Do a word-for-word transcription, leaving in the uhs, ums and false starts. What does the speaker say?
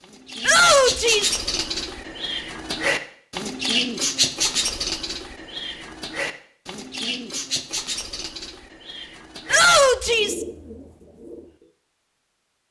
Oh, jeez! Oh, jeez!